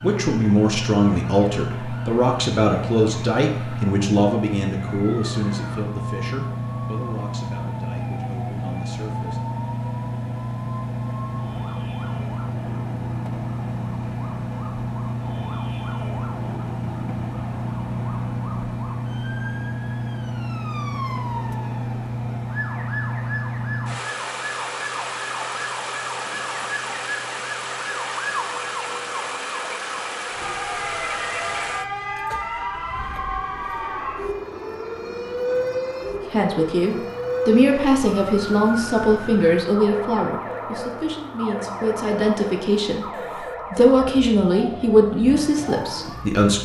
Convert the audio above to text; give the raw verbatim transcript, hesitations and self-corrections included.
Which will be more strongly altered? The rocks about a closed dike, in which lava began to cool as soon as it filled the fissure, or the rocks about a dike which opened on the surface? Hands with you. The mere passing of his long, supple fingers over the flower was sufficient means for its identification, though occasionally he would use his lips. The